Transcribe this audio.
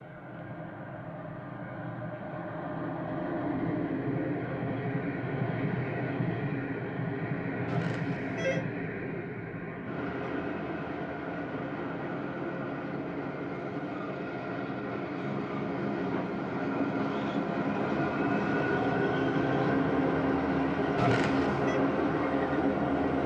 (no speech)